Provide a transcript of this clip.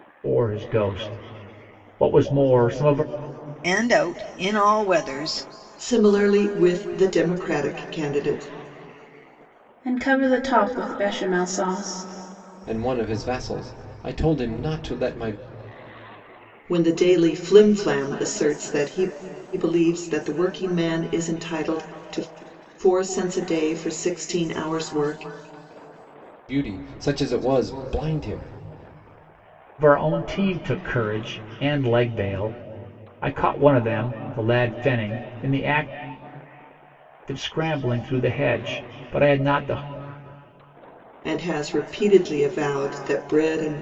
or his ghost. What was more, some of and out in all weathers. Similarly with the Democratic candidate. And cover the top with bechamel sauce. And one of his vassals, I told him not to let my... When the Daily Flim-Flam asserts that he believes that the working man is entitled to 4 cents a day for 16 hours work. Beauty, such as it was, blind him. Our own team took courage and leg bail. I caught one of them, the lad Fenning, in the act of scrambling through the hedge, but I had not the... And has repeatedly avowed that bread and